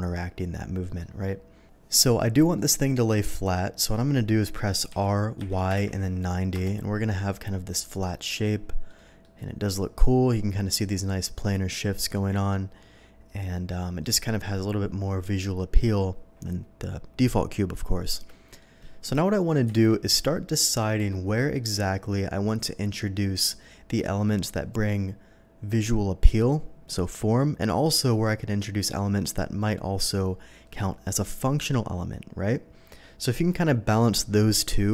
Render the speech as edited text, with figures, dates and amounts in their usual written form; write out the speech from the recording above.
counteracting that movement, right? So I do want this thing to lay flat. So what I'm going to do is press R, Y, and then 90. And we're going to have kind of this flat shape. And it does look cool. You can kind of see these nice planar shifts going on. And it just kind of has a little bit more visual appeal than the default cube, of course. So now what I want to do is start deciding where exactly I want to introduce the elements that bring visual appeal, so form, and also where I could introduce elements that might also count as a functional element, right? So if you can kind of balance those two,